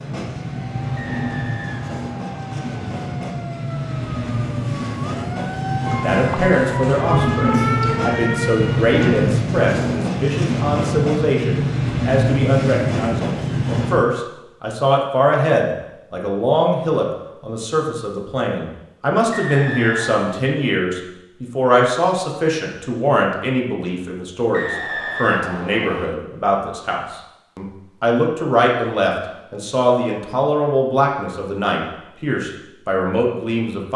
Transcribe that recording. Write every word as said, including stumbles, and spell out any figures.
That of parents for their offspring have been so degraded and suppressed in this vicious uncivilization as to be unrecognizable. At first, I saw it far ahead, like a long hillock on the surface of the plain. I must have been here some ten years before I saw sufficient to warrant any belief in the stories current in the neighborhood about this house. I looked to right and left and saw the intolerable blackness of the night pierced by remote gleams of fire.